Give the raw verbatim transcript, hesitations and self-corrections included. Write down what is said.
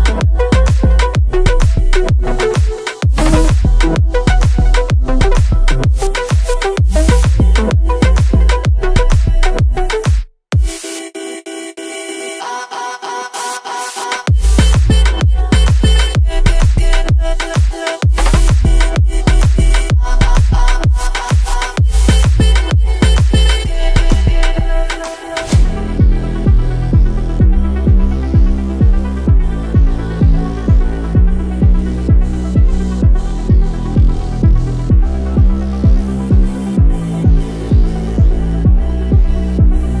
(no speech)